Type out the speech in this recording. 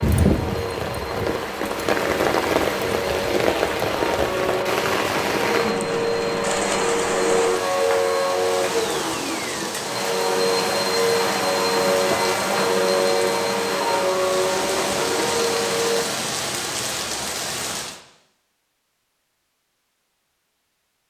(no speech)